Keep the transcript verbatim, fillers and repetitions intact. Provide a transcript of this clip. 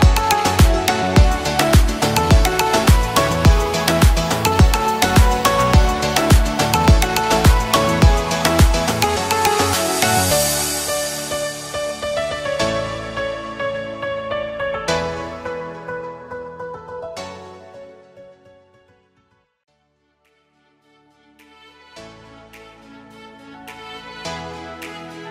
(no speech)